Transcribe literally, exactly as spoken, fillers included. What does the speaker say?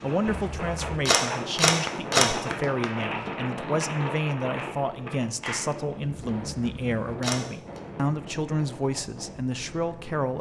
A wonderful transformation had changed the earth to fairyland, and it was in vain that I fought against the subtle influence in the air around me. The sound of children's voices and the shrill carol